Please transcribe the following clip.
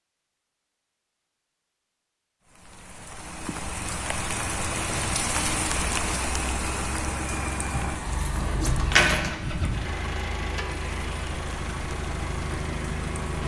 (no speech)